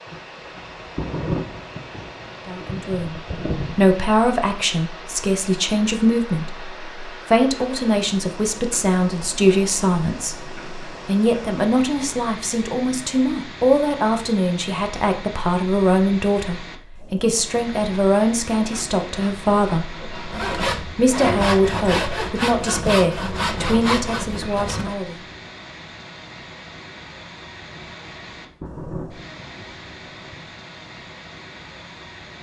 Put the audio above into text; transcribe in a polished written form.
Darkened room. No power of action, scarcely change of movement. Faint alternations of whispered sound and studious silence. And yet that monotonous life seemed almost too much. All that afternoon she had to act the part of a Roman daughter, and give strength out of her own scanty stock to her father. Mr. Hale would hope, would not despair, between the attacks of his wife's malady.